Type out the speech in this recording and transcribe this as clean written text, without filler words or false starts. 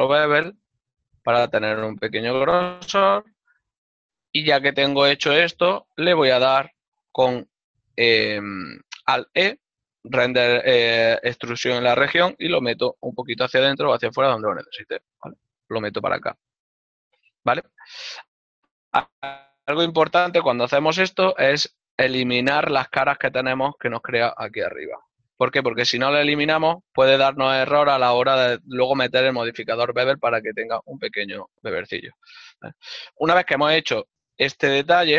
Bevel para tener un pequeño grosor. Y ya que tengo hecho esto, le voy a dar con Alt-E, render extrusión en la región y lo meto un poquito hacia adentro o hacia afuera donde lo necesite. ¿Vale? Lo meto para acá. ¿Vale? Algo importante cuando hacemos esto es eliminar las caras que tenemos que nos crea aquí arriba. ¿Por qué? Porque si no la eliminamos puede darnos error a la hora de luego meter el modificador bevel para que tenga un pequeño bevercillo. Una vez que hemos hecho este detalle,